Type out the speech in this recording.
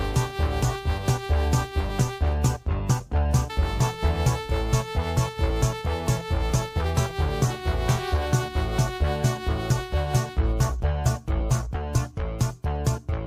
(no speech)